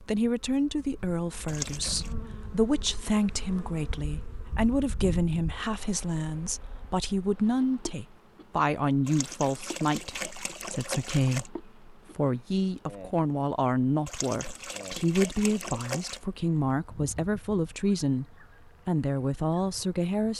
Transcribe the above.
Then he returned to the Earl Fergus. The witch thanked him greatly, and would have given him half his lands, but he would none take. "Fie on you, false knight," said Sir Kay, "for ye of Cornwall are not worth." He would be advised, for King Mark was ever full of treason, and therewithal Sir Gaheris